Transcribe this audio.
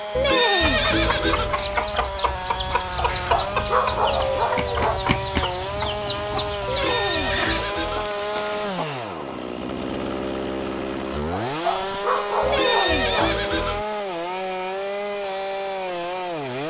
(no speech)